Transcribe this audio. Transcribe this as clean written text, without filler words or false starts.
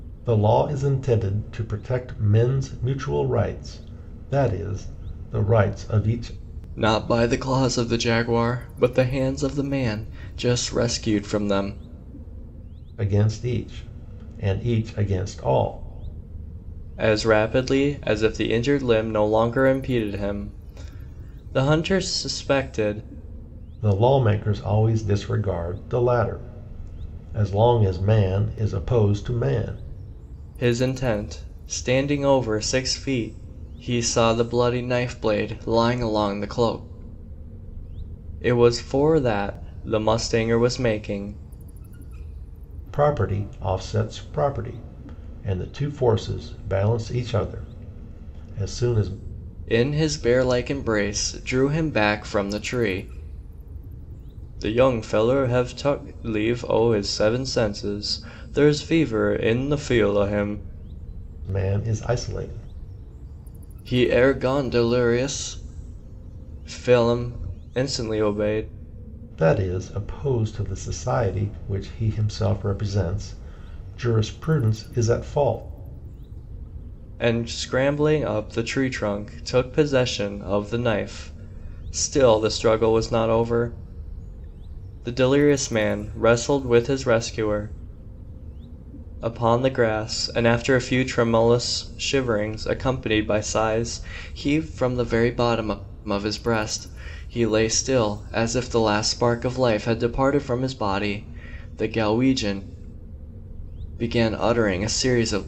The law is intended to protect men's mutual rights, that is, the rights of each. Not by the claws of the jaguar, but the hands of the man just rescued from them. Against each, and each against all. As rapidly as if the injured limb no longer impeded him. The hunters suspected. The lawmakers always disregard the latter, as long as man is opposed to man. His intent, standing over 6 feet, he saw the bloody knife blade lying along the cloak. It was for that the mustanger was making. Property offsets property, and the two forces balance each other. As soon as in his bear-like embrace drew him back from the tree. The young feller have took leave o' his 7 senses. There's fever in the feel o' him. Man is isolated. He air gone delirious. Phelim instantly obeyed. That is, opposed to the society which he himself represents, jurisprudence is at fault. And scrambling up the tree trunk, took possession of the knife. Still the struggle was not over. The delirious man wrestled with his rescuer upon the grass, and after a few tremulous shiverings, accompanied by sighs, heaved from the very bottom of his breast. He lay still, as if the last spark of life had departed from his body. The Galwegian began uttering a series of